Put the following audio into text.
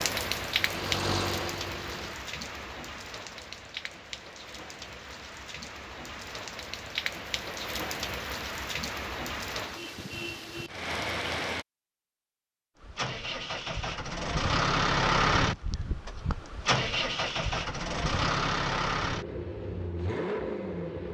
(no speech)